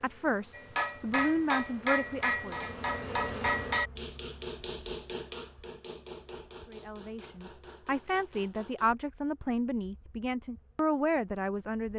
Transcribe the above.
At first, the balloon mounted vertically upward. At great elevation, I fancied that the objects on the plain beneath began to... were aware that I was under the